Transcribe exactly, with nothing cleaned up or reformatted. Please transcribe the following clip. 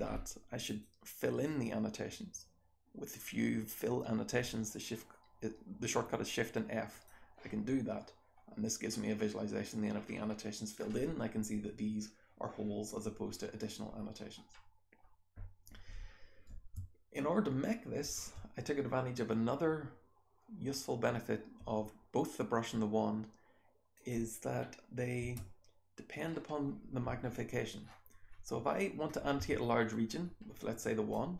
that I should fill in the annotations. With a few fill annotations, the shift, the shortcut is Shift and F. I can do that, and this gives me a visualization then of the annotations filled in, and I can see that these are holes as opposed to additional annotations. In order to make this, I took advantage of another useful benefit of both the brush and the wand, is that they depend upon the magnification. So if I want to annotate a large region with, let's say, the wand,